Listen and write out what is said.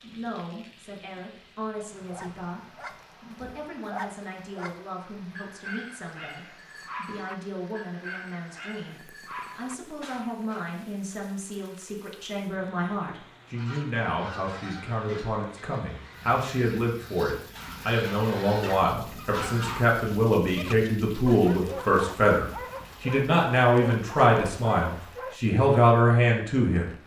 No, said Eric, honestly as he thought. But everyone has an ideal of love whom he hopes to meet someday. The ideal woman of a young man's dream. I suppose I have mine in some sealed secret chamber of my heart. She knew now how she had counted upon its coming, how she had lived for it. I have known a long while, ever since Captain Willoughby came to the pool with the first feather. She did not now even try to smile. She held out her hand to him,